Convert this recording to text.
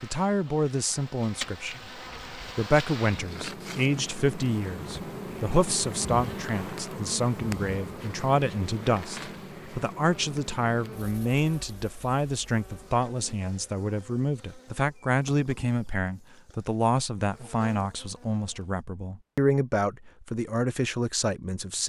The tire bore this simple inscription: Rebecca Winters, aged 50 years. The hoofs of stock tramped the sunken grave and trod it into dust, but the arch of the tire remained to defy the strength of thoughtless hands that would have removed it. The fact gradually became apparent that the loss of that fine ox was almost irreparable. Hearing about for the artificial excitements of